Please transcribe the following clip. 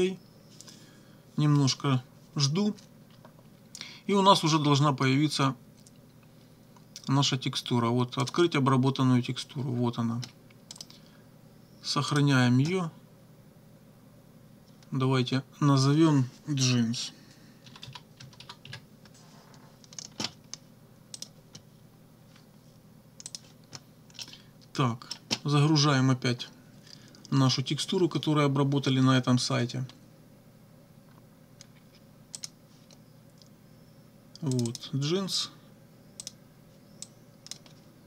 Немножко жду. И у нас уже должна появиться наша текстура. Вот, открыть обработанную текстуру. Вот она. Сохраняем ее. Давайте назовем джинс. Так, загружаем опять нашу текстуру, которую обработали на этом сайте. Вот, джинс.